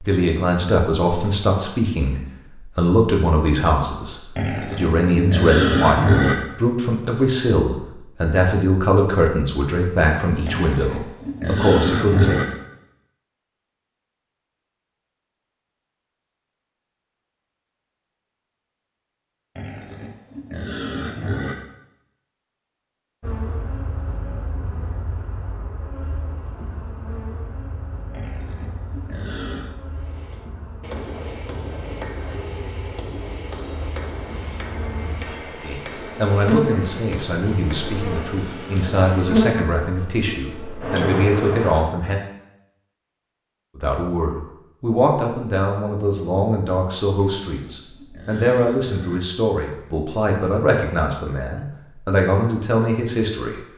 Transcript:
Villiers glanced up as Austin stopped speaking and looked at one of these houses. Geraniums, red and white, drooped from every sill, and daffodil-colored curtains were draped back from each window. Of course, he couldn't say and when I looked in his face, I knew he was speaking the truth. Inside was a second wrapping of tissue, and Villiers took it off and handed it without a word. We walked up and down one of those long and dark Soho streets, and there I listened to his story. Full plight, but I recognized the man, and I got him to tell me his history.